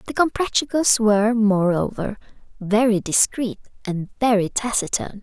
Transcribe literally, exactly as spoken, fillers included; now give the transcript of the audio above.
The Comprachicos were, moreover, very discreet and very taciturn.